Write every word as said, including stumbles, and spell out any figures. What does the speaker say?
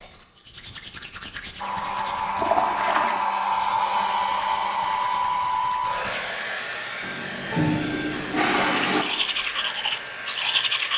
(no speech)